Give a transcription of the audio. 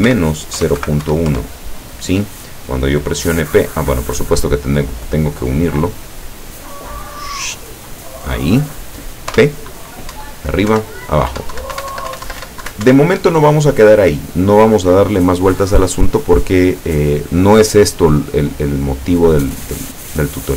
menos 0.1, ¿sí? Cuando yo presione P, bueno, por supuesto que tengo que unirlo. Ahí, P, arriba, abajo. De momento no vamos a quedar ahí, no vamos a darle más vueltas al asunto porque no es esto el motivo del tutorial.